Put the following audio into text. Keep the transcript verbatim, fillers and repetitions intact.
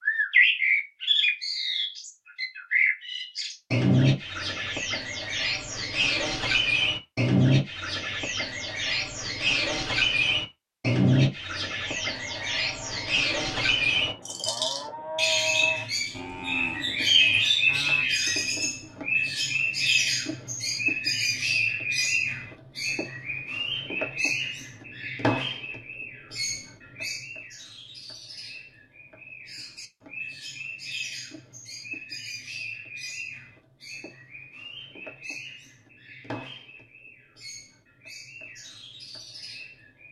(no speech)